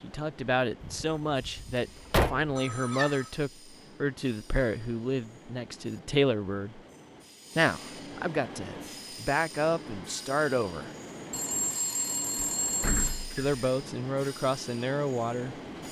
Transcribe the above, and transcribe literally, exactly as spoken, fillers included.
She talked about it so much that finally her mother took her to the parrot who lived next to the Taylor bird. Now, I've got to back up and start over to their boats and rowed across the narrow water